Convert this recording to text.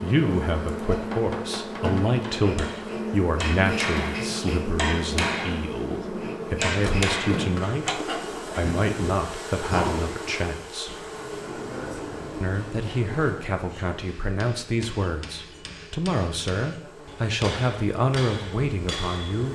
You have a quick horse, a light tilter. You are naturally slippery as an eel. If I had missed you tonight, I might not have had another chance. That he heard Cavalcanti pronounce these words. Tomorrow, sir, I shall have the honor of waiting upon you